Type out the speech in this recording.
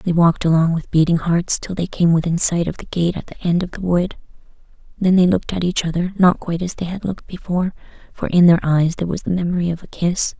They walked along with beating hearts till they came within sight of the gate at the end of the wood. Then they looked at each other, not quite as they had looked before, for in their eyes there was the memory of a kiss.